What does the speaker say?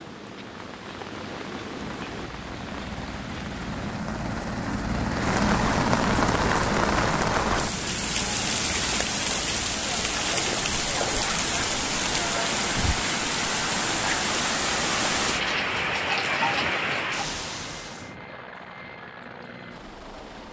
(no speech)